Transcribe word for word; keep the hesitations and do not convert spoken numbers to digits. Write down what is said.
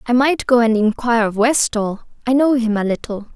I might go and inquire of Westall. I know him a little.